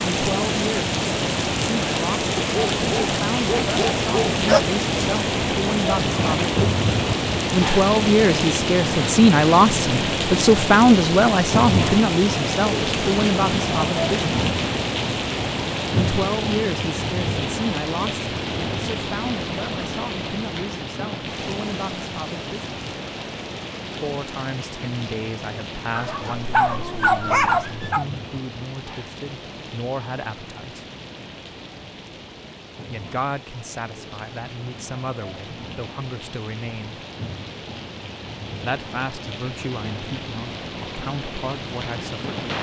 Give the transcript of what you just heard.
In 12 years, she dropped the book and found that In 12 years, he scarce had seen I lost him, but so found as well I saw he could not lose himself, for when about his father's vision. In 12 years, he scarce had seen I lost him, but so found as well I saw he could not lose himself, for when about his father's business. 4 times 10 days I have passed wandering these regions, and food nor tasted, nor had appetite. Yet God can satisfy that need some other way, though hunger still remain. That fast of virtue I impute not, or count part of what I suffered,